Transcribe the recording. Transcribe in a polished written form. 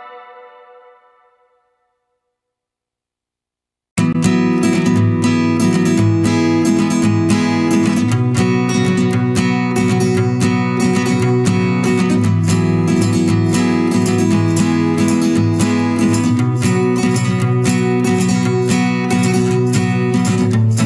(no speech)